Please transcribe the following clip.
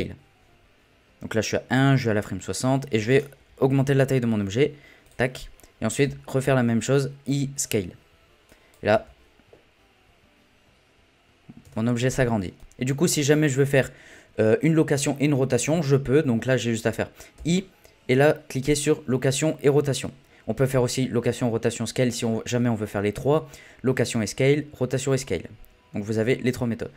Donc là je suis à 1, je vais à la frame 60 et je vais augmenter la taille de mon objet. Tac. Et ensuite refaire la même chose, scale. Et là, mon objet s'agrandit. Et du coup si jamais je veux faire une location et une rotation, je peux. Donc là j'ai juste à faire et là cliquer sur location et rotation. On peut faire aussi location, rotation, scale si jamais on veut faire les trois. Location et scale, rotation et scale. Donc vous avez les trois méthodes.